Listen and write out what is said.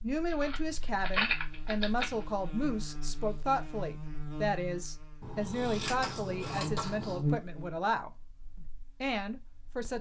Newman went to his cabin, and the mussel called Moose spoke thoughtfully. That is, as nearly thoughtfully as his mental equipment would allow. And, for such